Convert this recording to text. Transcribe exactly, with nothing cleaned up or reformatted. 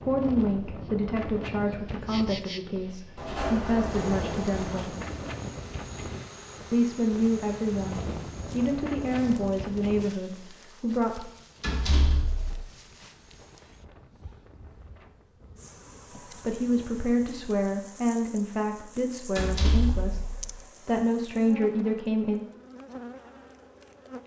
Gordon Wink, the detective charged with the conduct of the case, confessed as much to gunpoint. Policemen knew everyone, even to the errand boys of the neighborhood, who brought but he was prepared to swear, and in fact did swear at the inquest, that no stranger either came in